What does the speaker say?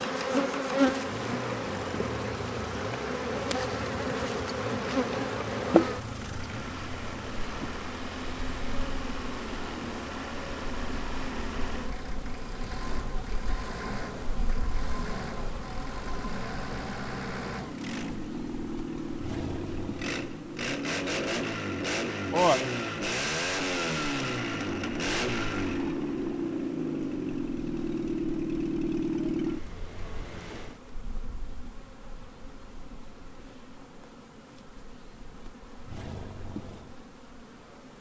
Olha,